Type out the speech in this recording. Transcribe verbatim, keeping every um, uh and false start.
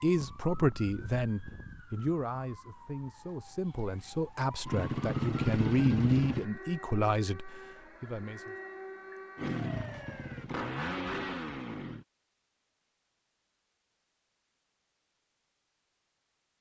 Is property then, in your eyes, a thing so simple and so abstract that you can really need and equalize it, if I may say?